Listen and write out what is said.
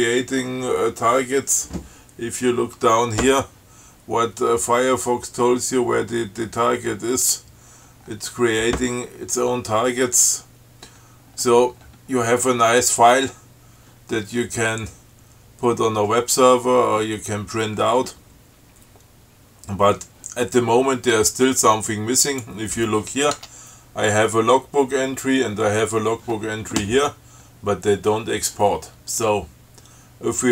creating targets. If you look down here, what Firefox tells you where the target is, it's creating its own targets. So you have a nice file that you can put on a web server or you can print out. But at the moment there's still something missing. If you look here, I have a logbook entry and I have a logbook entry here, but they don't export. So if we